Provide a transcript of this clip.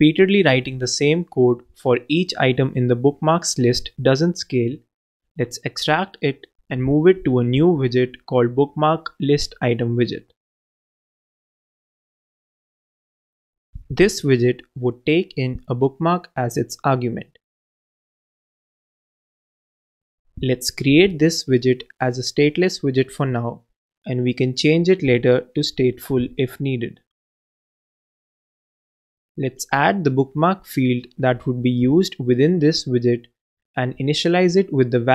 repeatedly writing the same code for each item in the bookmarks list doesn't scale, let's extract it and move it to a new widget called bookmark list item widget. This widget would take in a bookmark as its argument. Let's create this widget as a stateless widget for now, and we can change it later to stateful if needed. Let's add the bookmark field that would be used within this widget and initialize it with the